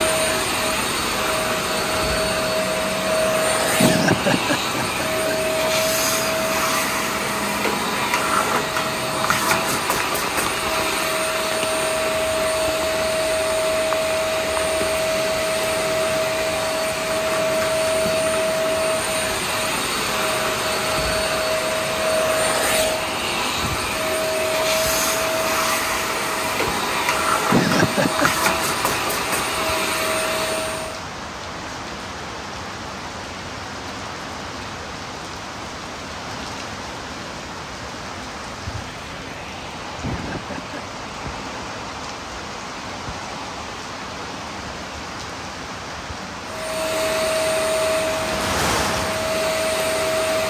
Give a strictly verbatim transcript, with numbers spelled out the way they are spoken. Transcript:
(no speech)